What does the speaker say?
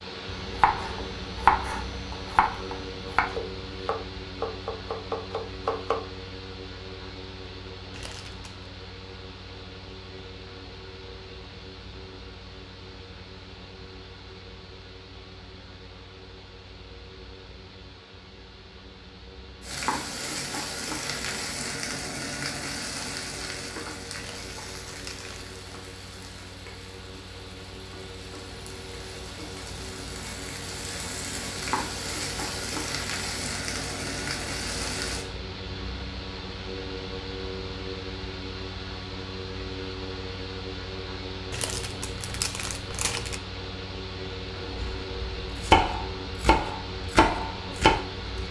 (no speech)